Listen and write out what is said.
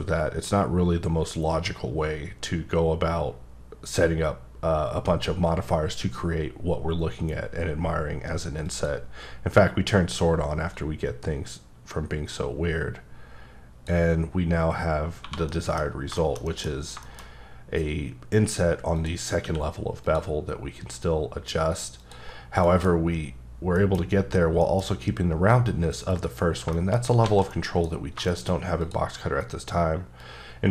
that it's not really the most logical way to go about setting up a bunch of modifiers to create what we're looking at and admiring as an inset. In fact, we turn sort on after we get things from being so weird, and we now have the desired result, which is a inset on the second level of bevel that we can still adjust. However, we were able to get there while also keeping the roundedness of the first one, and that's a level of control that we just don't have in Boxcutter at this time.